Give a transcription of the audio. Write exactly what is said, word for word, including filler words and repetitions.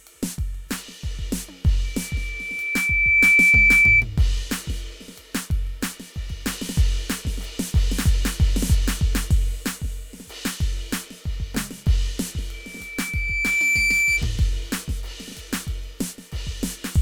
(no speech)